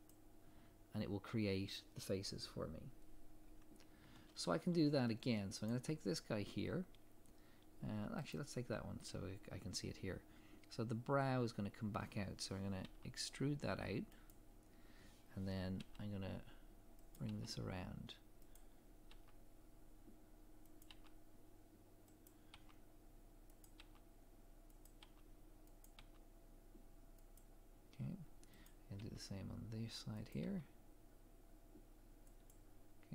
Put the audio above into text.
and it will create the faces for me. So I can do that again. So I'm going to take this guy here. Actually, let's take that one so I can see it here. So the brow is going to come back out. So I'm going to extrude that out. And then I'm going to bring this around. Okay, and do the same on this side here.